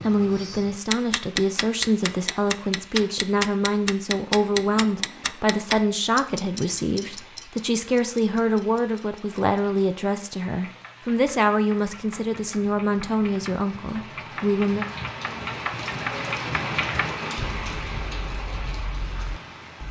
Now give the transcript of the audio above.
Emily would have been astonished at the assertions of this eloquent speech had not her mind been so overwhelmed by the sudden shock it had received, that she scarcely heard a word of what was latterly addressed to her. "From this hour you must consider the Signor Montoni as your uncle. We will not..."